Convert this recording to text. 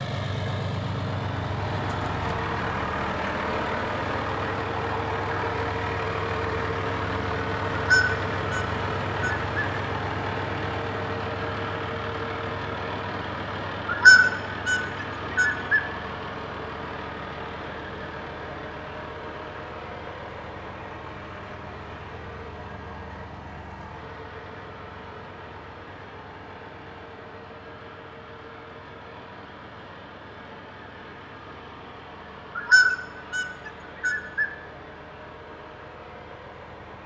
(no speech)